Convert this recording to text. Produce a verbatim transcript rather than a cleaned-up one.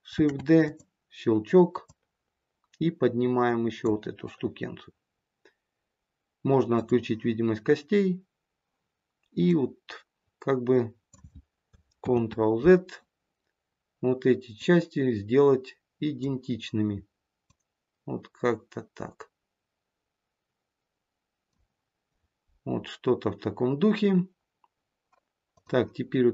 шифт дэ, щелчок. И поднимаем еще вот эту штукенцию. Можно отключить видимость костей. И вот как бы контрол зет. Вот эти части сделать идентичными. Вот как-то так. Вот что-то в таком духе. Так, теперь